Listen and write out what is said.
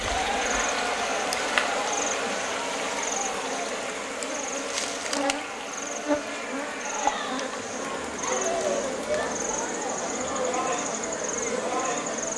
(no speech)